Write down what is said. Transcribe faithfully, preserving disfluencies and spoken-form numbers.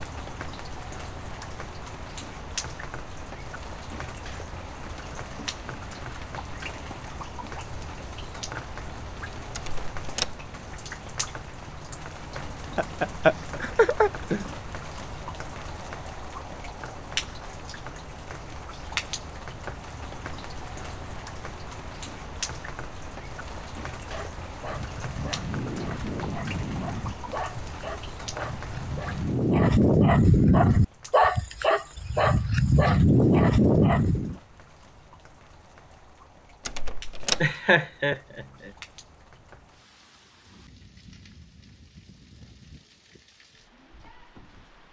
(no speech)